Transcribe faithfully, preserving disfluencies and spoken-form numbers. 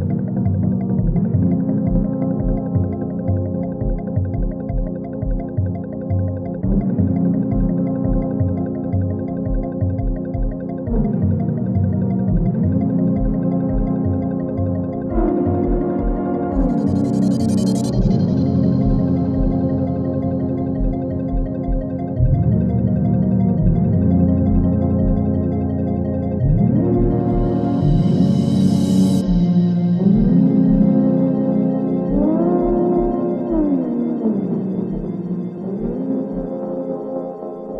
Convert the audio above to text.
(no speech)